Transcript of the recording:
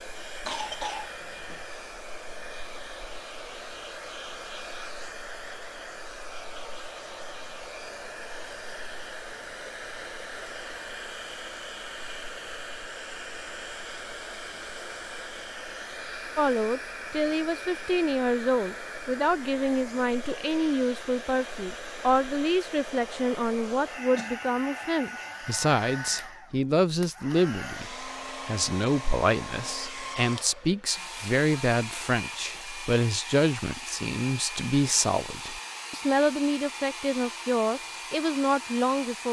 Followed till he was 15 years old, without giving his mind to any useful pursuit, or the least reflection on what would become of him. Besides, he loves his liberty, has no politeness, and speaks very bad French, but his judgment seems to be solid. The smell of the meat affected her cure. It was not long before